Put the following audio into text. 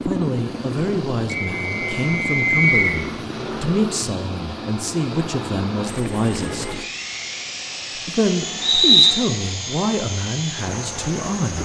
Finally, a very wise man came from Cumberland to meet Solomon and see which of them was the wisest. Then, please tell me why a man has 2 eyes.